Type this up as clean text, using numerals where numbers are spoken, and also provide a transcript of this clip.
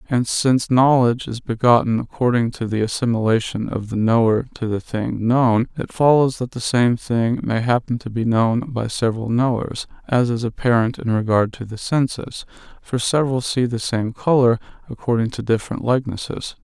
And since knowledge is begotten according to the assimilation of the knower to the thing known, it follows that the same thing may happen to be known by several knowers, as is apparent in regard to the senses, for several see the same color according to different likenesses.